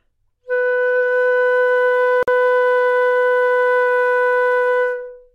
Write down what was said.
(no speech)